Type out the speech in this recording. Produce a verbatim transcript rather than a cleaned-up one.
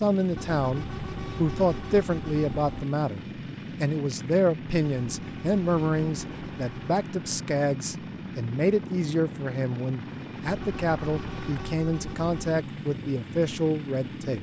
some in the town who thought differently about the matter, and it was their opinions and murmurings that backed up Skaggs and made it easier for him when, at the Capitol, he came into contact with the official red tape.